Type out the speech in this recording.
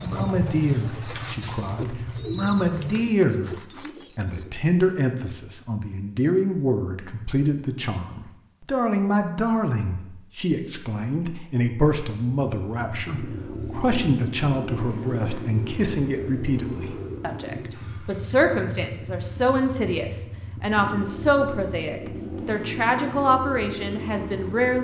"Mama dear," she cried, "Mama dear." And the tender emphasis on the endearing word completed the charm. "Darling, my darling," she exclaimed in a burst of mother rapture, crushing the child to her breast and kissing it repeatedly. Subject. But circumstances are so insidious and often so prosaic that their tragical operation has been rarely